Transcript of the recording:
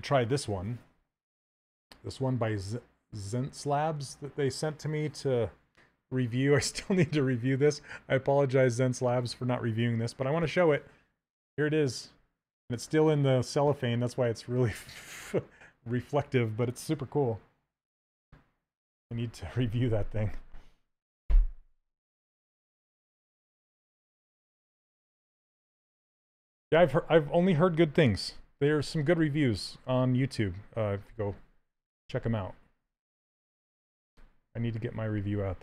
try this one. This one by Zentz Labs that they sent to me to review. I still need to review this. I apologize, Zentz Labs, for not reviewing this, but I want to show it. Here it is. And it's still in the cellophane. That's why it's really reflective, but it's super cool. I need to review that thing. Yeah, I've only heard good things. There's some good reviews on YouTube. If you go check them out. I need to get my review out